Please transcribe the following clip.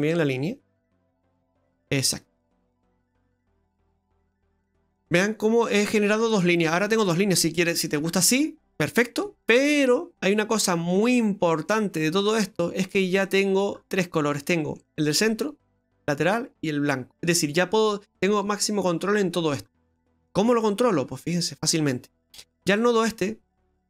bien la línea. Exacto. Vean cómo he generado 2 líneas. Ahora tengo 2 líneas. Si quieres, si te gusta así, perfecto. Pero hay una cosa muy importante de todo esto. Es que ya tengo 3 colores. Tengo el del centro, lateral y el blanco. Es decir, ya tengo máximo control en todo esto. ¿Cómo lo controlo? Pues fíjense, fácilmente. Ya el nodo este